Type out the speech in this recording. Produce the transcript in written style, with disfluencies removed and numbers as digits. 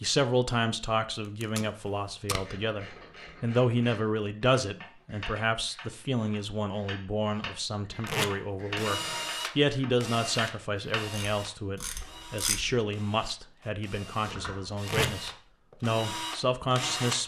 He several times talks of giving up philosophy altogether, and though he never really does it, and perhaps the feeling is one only born of some temporary overwork, yet he does not sacrifice everything else to it, as he surely must had he been conscious of his own greatness. No, self-consciousness